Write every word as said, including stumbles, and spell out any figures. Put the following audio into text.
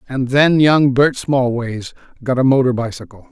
And then young Bert Smallways got a motor bicycle.